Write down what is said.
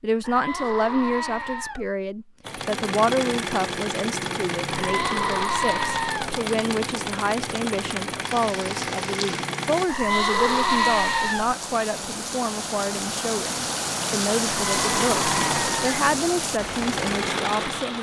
but it was not until 11 years after this period that the Waterloo Cup was instituted in 1836, to win which is the highest ambition of the followers of the league. Fullerton was a good-looking dog, but not quite up to the form required in the show ring, but noted for their good looks. There had been exceptions in which the opposite